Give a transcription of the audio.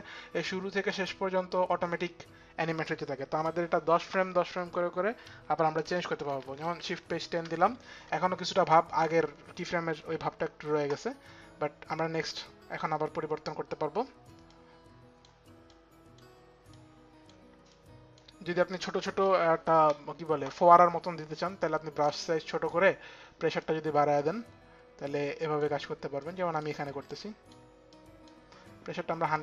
শুরু থেকে শেষ পর্যন্ত অটোমেটিক অ্যানিমেট হতে থাকে। তো আমাদের এটা 10 ফ্রেম করে করে আবার আমরা চেঞ্জ করতে পারবো। যেমন শিফট পেজ 10 দিলাম, এখনও কিছুটা ভাব আগের কি ফ্রেমের ওই ভাবটা একটু রয়ে গেছে, বাট আমরা নেক্সট এখন আবার পরিবর্তন করতে পারবো। যদি আপনি ছোট ছোট একটা কি বলে ফোয়ারার মতন দিতে চান, তাহলে আপনি ব্রাশ সাইজ ছোট করে প্রেশারটা যদি বাড়ায় দেন, তাহলে এভাবে কাজ করতে পারবেন, যেমন আমি এখানে করতেছি। প্রেশারটা আমরা